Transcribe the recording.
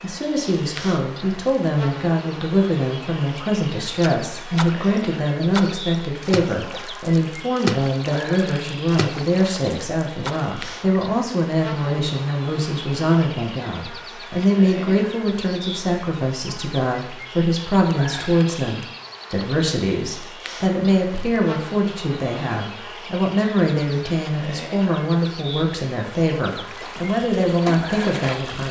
As soon as he was come, he told them that God had delivered them from their present distress, and had granted them an unexpected favor, and informed them that a river should run for their sakes out of the rock. They were also in admiration how Moses was honored by God, and they made grateful returns of sacrifices to God for his providence towards them. Diversities, that it may appear what fortitude they have, and what memory they retain of his former wonderful works in their favor, and whether they will not think of them upon